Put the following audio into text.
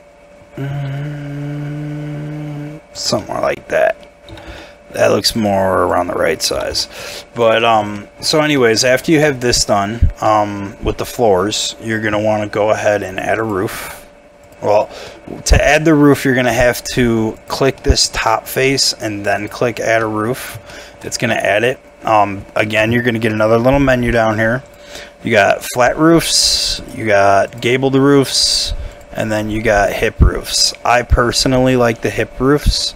Somewhere like that. That looks more around the right size. But, so anyways, after you have this done, with the floors, you're going to want to go ahead and add a roof. Well, to add the roof, you're going to have to click this top face and then click add a roof. It's going to add it. Again, you're going to get another little menu down here. You got flat roofs, you got gabled roofs, and then you got hip roofs. I personally like the hip roofs.